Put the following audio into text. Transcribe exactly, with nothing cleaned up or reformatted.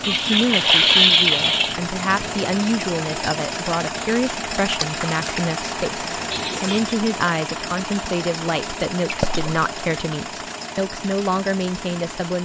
His humility seemed real, and perhaps the unusualness of it brought a curious expression to Maxineuf's face, and into his eyes a contemplative light that Noakes did not care to meet. Noakes no longer maintained a sublimation